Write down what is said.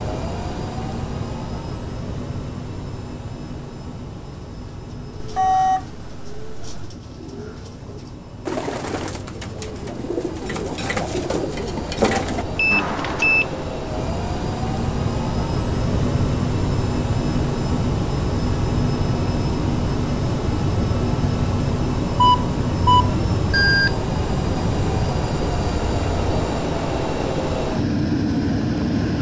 (no speech)